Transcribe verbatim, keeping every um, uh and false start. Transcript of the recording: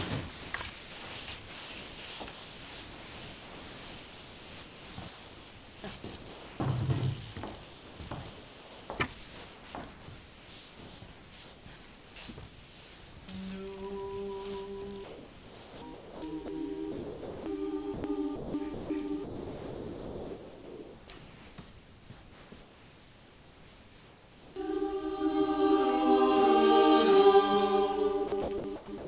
(no speech)